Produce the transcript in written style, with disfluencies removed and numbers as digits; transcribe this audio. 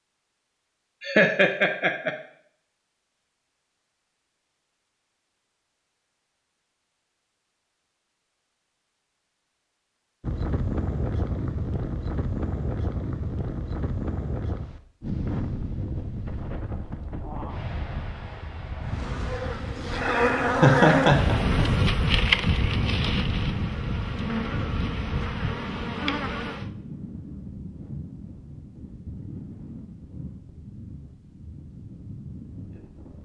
(no speech)